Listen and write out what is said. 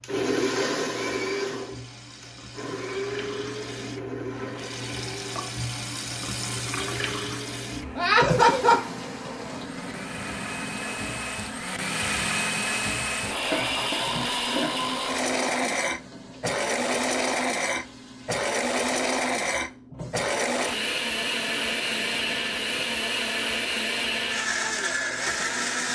(no speech)